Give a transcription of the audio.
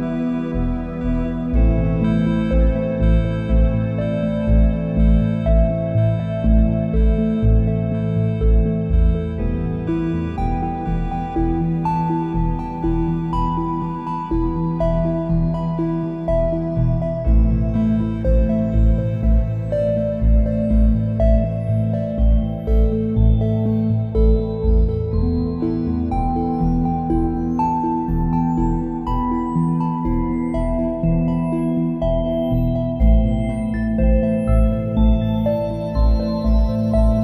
(no speech)